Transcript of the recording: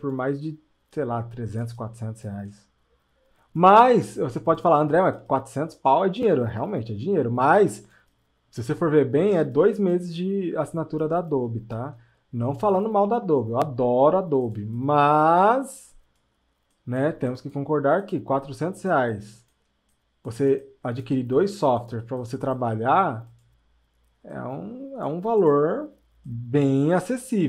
por mais de, sei lá, 300, 400 reais. Mas, você pode falar, André, mas 400 pau é dinheiro. Realmente, é dinheiro. Mas, se você for ver bem, é 2 meses de assinatura da Adobe, tá? Não falando mal da Adobe. Eu adoro Adobe. Mas, né, temos que concordar que 400 reais você adquirir 2 softwares para você trabalhar é um valor bem acessível.